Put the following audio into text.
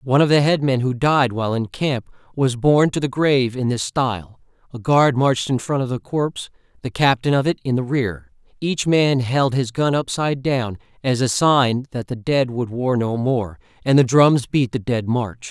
One of the headmen who died while in camp was borne to the grave in this style. A guard marched in front of the corpse, the captain of it in the rear. Each man held his gun upside down as a sign that the dead would war no more, and the drums beat the dead march.